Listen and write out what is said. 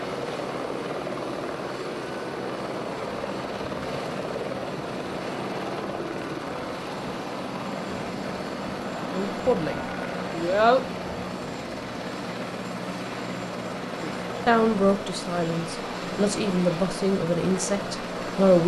Import line. Well, town broke to silence. Not even the buzzing of an insect, nor a